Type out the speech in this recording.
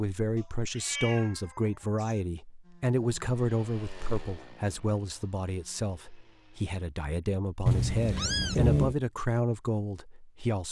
with very precious stones of great variety, and it was covered over with purple, as well as the body itself. He had a diadem upon his head, and above it a crown of gold. He also